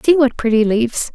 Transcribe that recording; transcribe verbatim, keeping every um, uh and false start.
See what pretty leaves.